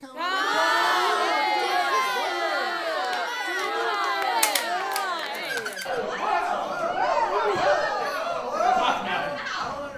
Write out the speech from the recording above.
(no speech)